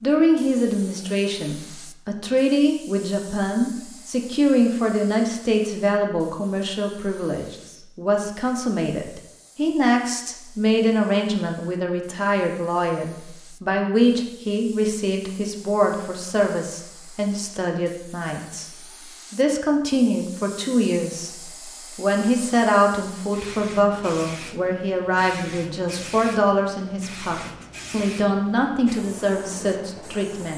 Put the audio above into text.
During his administration, a treaty with Japan, securing for the United States valuable commercial privileges, was consummated. He next made an arrangement with a retired lawyer, by which he received his board for service and studied nights. This continued for 2 years, when he set out on foot for Buffalo, where he arrived with just $4 in his pocket. He had done nothing to deserve such treatment.